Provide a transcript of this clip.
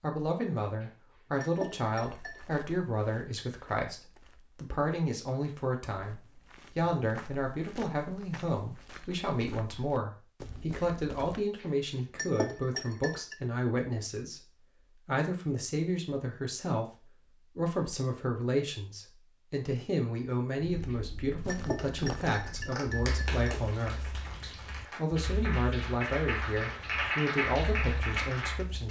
Our beloved mother, our little child, our dear brother is with Christ. The parting is only for a time. Yonder, in our beautiful heavenly home, we shall meet once more. He collected all the information he could, both from books and eyewitnesses, either from the Saviour's mother herself, or from some of her relations, and to him we owe many of the most beautiful and touching facts of our Lord's life on earth. Although so many martyrs lie buried here, he will dig all the pictures and inscriptions